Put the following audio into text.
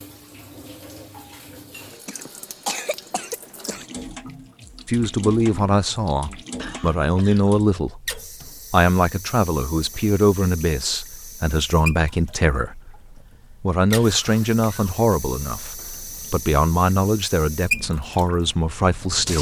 Refused to believe what I saw, but I only know a little. I am like a traveler who has peered over an abyss and has drawn back in terror. What I know is strange enough and horrible enough, but beyond my knowledge there are depths and horrors more frightful still.